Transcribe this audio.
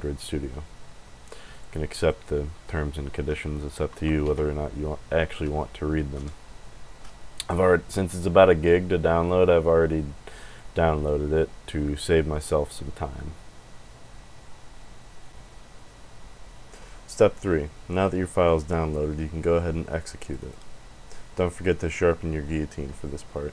Grid Studio. You can accept the terms and conditions. It's up to you whether or not you actually want to read them. Since it's about 1 gig to download, I've already downloaded it to save myself some time. Step 3. Now that your file is downloaded, you can go ahead and execute it. Don't forget to sharpen your guillotine for this part.